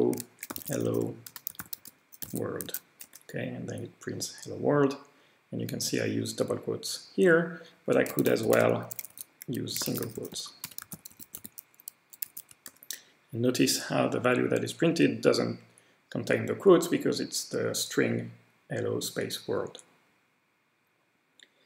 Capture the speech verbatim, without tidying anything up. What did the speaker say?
hello world. Okay, and then it prints hello world. And you can see I use double quotes here, but I could as well use single quotes. And notice how the value that is printed doesn't contain the quotes because it's the string hello space world.